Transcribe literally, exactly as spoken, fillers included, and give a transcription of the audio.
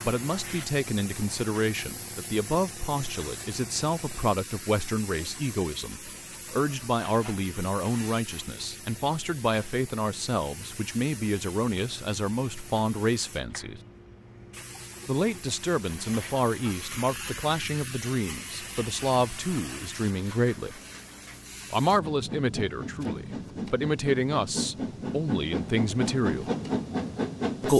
But it must be taken into consideration that the above postulate is itself a product of Western race egoism, urged by our belief in our own righteousness and fostered by a faith in ourselves which may be as erroneous as our most fond race fancies. The late disturbance in the Far East marked the clashing of the dreams, for the Slav too is dreaming greatly. A marvelous imitator truly, but imitating us only in things material.